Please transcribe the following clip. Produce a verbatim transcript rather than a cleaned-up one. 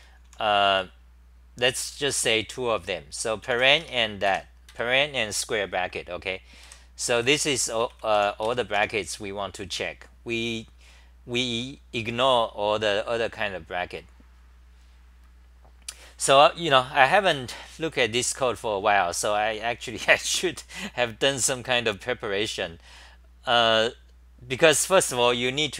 uh, let's just say two of them. So paren and that, paren and square bracket. Okay, so this is all, uh, all the brackets we want to check. We we ignore all the other kind of bracket. So you know, I haven't looked at this code for a while, so I actually I should have done some kind of preparation, uh, because first of all you need